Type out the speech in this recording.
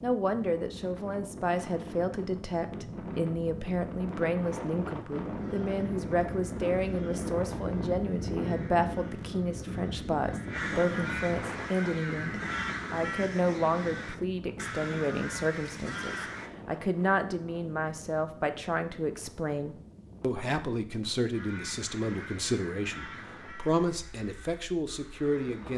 No wonder that Chauvelin's spies had failed to detect, in the apparently brainless nincompoop, the man whose reckless daring and resourceful ingenuity had baffled the keenest French spies, both in France and in England. I could no longer plead extenuating circumstances. I could not demean myself by trying to explain. So happily concerted in the system under consideration, promise an effectual security against